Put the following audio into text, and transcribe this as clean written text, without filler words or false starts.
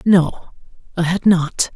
No, I had not.